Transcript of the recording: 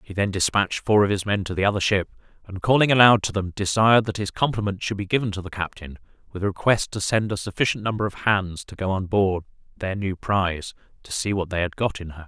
He then dispatched 4 of his men to the other ship, and calling aloud to them, desired that his compliment should be given to the captain, with a request to send a sufficient number of hands to go on board their new prize, to see what they had got in her.